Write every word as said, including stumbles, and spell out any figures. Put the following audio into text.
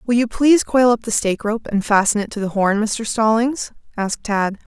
"Will you please coil up the stake rope and fasten it to the horn, Mister Stallings?" asked Tad.